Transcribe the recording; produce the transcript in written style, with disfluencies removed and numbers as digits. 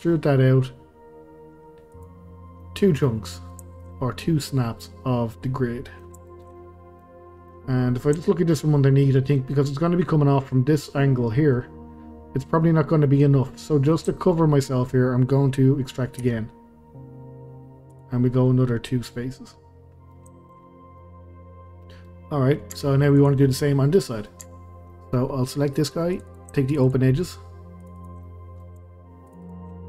Drew that out. 2 chunks or 2 snaps of the grid. And if I just look at this from underneath, I think because it's going to be coming off from this angle here, it's probably not going to be enough. So just to cover myself here, I'm going to extract again. And we go another 2 spaces. Alright, so now we want to do the same on this side. So I'll select this guy, take the open edges.